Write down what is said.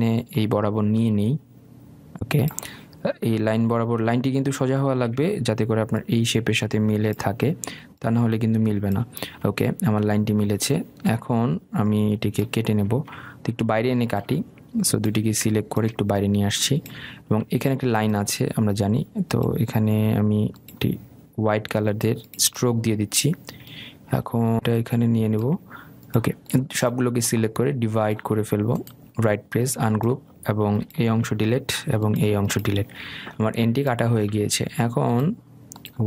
এই বরাবর নিয়ে নেই। ওকে, এই লাইন বরাবর, লাইনটি কিন্তু সোজা হওয়া লাগবে যাতে করে আপনার এই শেপের সাথে মিলে থাকে, তা না হলে কিন্তু মিলবে না। ওকে, আমার লাইনটি মিলেছে। এখন আমি এটিকে কেটে নেব, তো একটু বাইরে এনে কাটি। সো দুটিকে সিলেক্ট করে একটু বাইরে নিয়ে আসছি এবং এখানে একটা লাইন আছে আমরা জানি, তো এখানে আমি একটি হোয়াইট কালারদের স্ট্রোক দিয়ে দিচ্ছি। এখন এটা এখানে নিয়ে নেব। ওকে, সবগুলোকে সিলেক্ট করে ডিভাইড করে ফেলবো, রাইট প্রেস, আনগ্রুপ, এবং এই অংশ ডিলেট এবং এই অংশ ডিলেট। আমার এন্ডটি কাটা হয়ে গিয়েছে। এখন